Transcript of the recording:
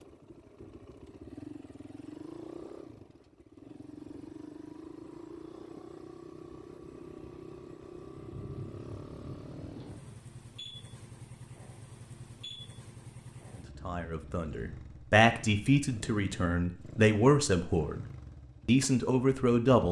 Tire of Thunder. Back defeated to return, they were subhorn. Decent overthrow double.